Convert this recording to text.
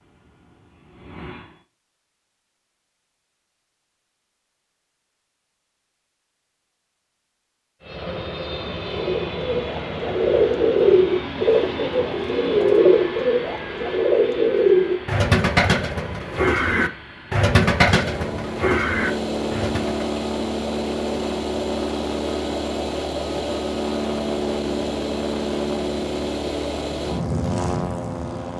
(no speech)